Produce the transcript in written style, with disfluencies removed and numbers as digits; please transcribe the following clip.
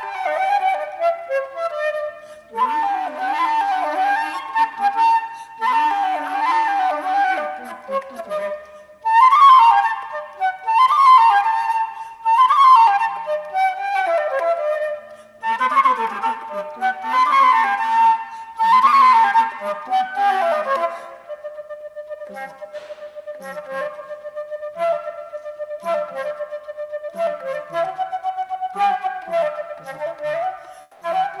(no speech)